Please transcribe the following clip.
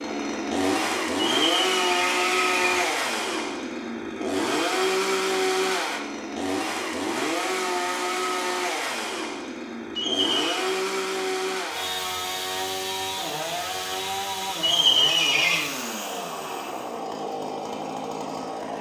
(no speech)